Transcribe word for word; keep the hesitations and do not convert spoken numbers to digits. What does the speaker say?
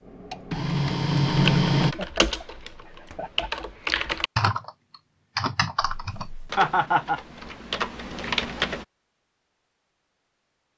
(no speech)